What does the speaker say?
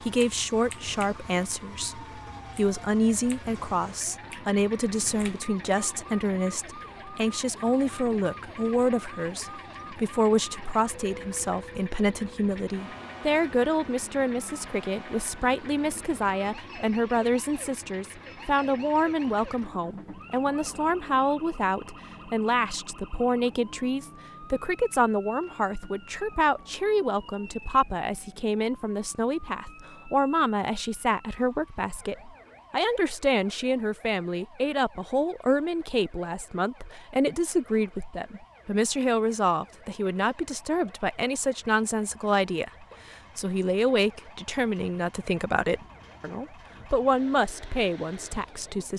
He gave short, sharp answers. He was uneasy and cross, unable to discern between jest and earnest, anxious only for a look, a word of hers, before which to prostrate himself in penitent humility. There good old Mr. and Mrs. Cricket, with sprightly Miss Keziah and her brothers and sisters, found a warm and welcome home, and when the storm howled without and lashed the poor naked trees, the crickets on the warm hearth would chirp out cheery welcome to Papa as he came in from the snowy path, or Mamma as she sat at her work-basket. I understand she and her family ate up a whole ermine cape last month, and it disagreed with them. But Mr. Hale resolved that he would not be disturbed by any such nonsensical idea, so he lay awake, determining not to think about it. But one must pay one's tax to society.